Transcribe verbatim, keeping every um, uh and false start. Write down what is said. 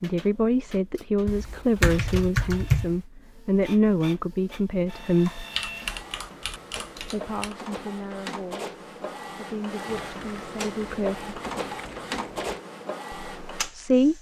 and everybody said that he was as clever as he was handsome, and that no one could be compared to him. They passed into a narrow hall, at the end of which was a sable curtain. "See,"